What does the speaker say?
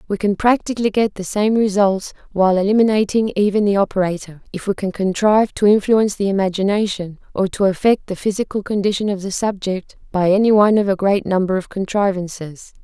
We can practically get the same results while eliminating even the operator, if we can contrive to influence the imagination or to affect the physical condition of the subject by any one of a great number of contrivances.